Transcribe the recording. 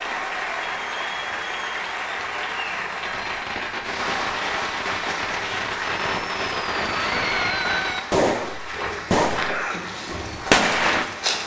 (no speech)